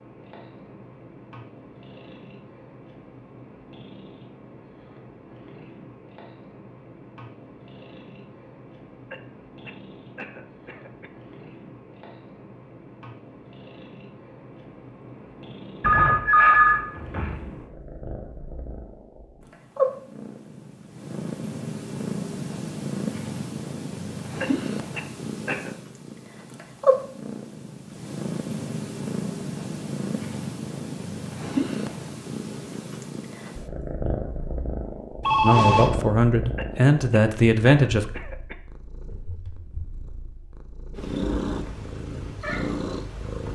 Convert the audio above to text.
Now about 400, and that the advantage of